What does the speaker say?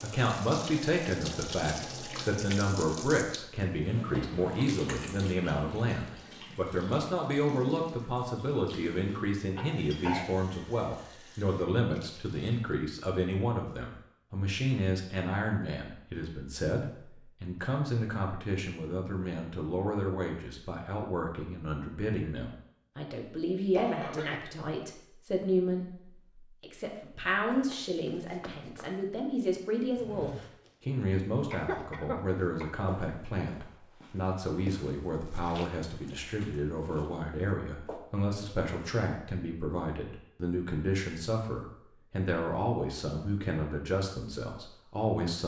Account must be taken of the fact that the number of bricks can be increased more easily than the amount of land. But there must not be overlooked the possibility of increase in any of these forms of wealth, nor the limits to the increase of any one of them. A machine is an Iron Man, it has been said, and comes into competition with other men to lower their wages by outworking and underbidding them. I don't believe he ever had an appetite, said Newman, except for pounds, shillings, and pence, and with them he's as greedy as a wolf. Keenery is most applicable where there is a compact plant, not so easily where the power has to be distributed over a wide area, unless a special tract can be provided. The new conditions suffer, and there are always some who cannot adjust themselves, always some